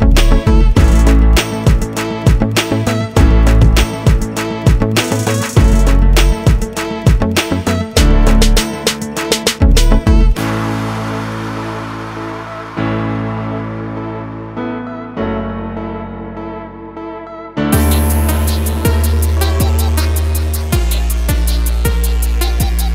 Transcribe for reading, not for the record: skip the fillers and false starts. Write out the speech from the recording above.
(no speech)